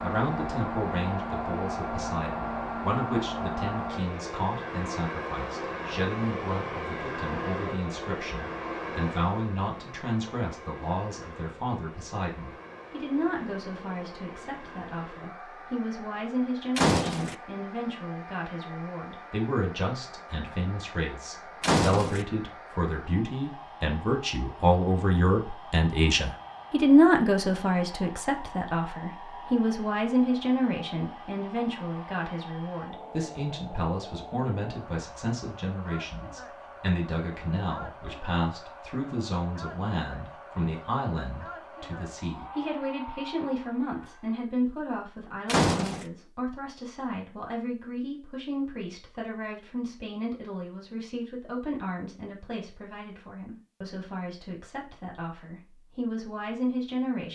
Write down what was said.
Around the temple ranged the bulls of Poseidon, one of which the 10 kings caught and sacrificed, shedding the blood of the victim over the inscription, and vowing not to transgress the laws of their father Poseidon. He did not go so far as to accept that offer. He was wise in his generation, and eventually got his reward. They were a just and famous race, celebrated for their beauty and virtue all over Europe and Asia. He did not go so far as to accept that offer. He was wise in his generation, and eventually got his reward. This ancient palace was ornamented by successive generations, and they dug a canal which passed through the zones of land from the island to the sea. He had waited patiently for months, and had been put off with idle promises, or thrust aside, while every greedy, pushing priest that arrived from Spain and Italy was received with open arms and a place provided for him. Go so far as to accept that offer. He was wise in his generation.